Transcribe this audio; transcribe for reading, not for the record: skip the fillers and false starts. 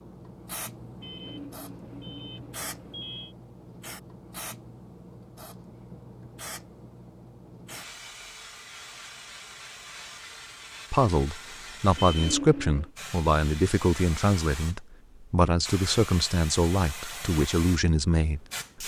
Puzzled, not by the inscription or by any difficulty in translating it, but as to the circumstance or light to which allusion is made.